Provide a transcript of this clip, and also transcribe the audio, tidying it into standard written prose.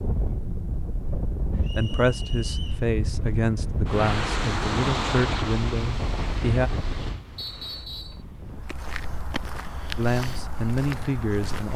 and pressed his face against the glass of the little church window. He had lamps and many figures in